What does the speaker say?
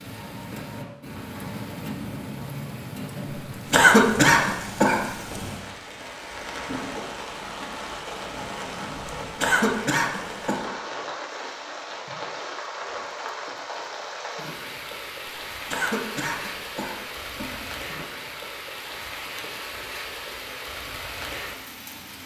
(no speech)